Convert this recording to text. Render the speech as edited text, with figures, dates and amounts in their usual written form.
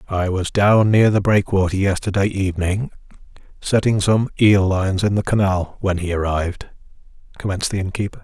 I was down near the breakwater yesterday evening, setting some eel lines in the canal when he arrived," commenced the innkeeper.